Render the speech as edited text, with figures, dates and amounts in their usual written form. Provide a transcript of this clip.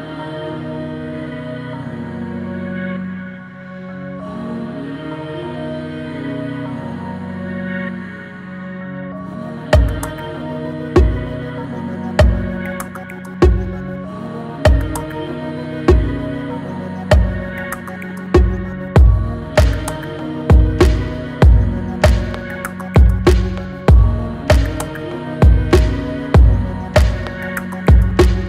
(no speech)